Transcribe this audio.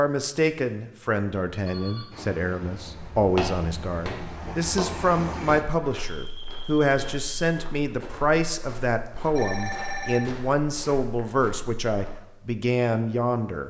"You are mistaken, friend D'Artagnan," said Aramis, always on his guard. "This is from my publisher, who has just sent me the price of that poem in one-syllable verse which I began yonder."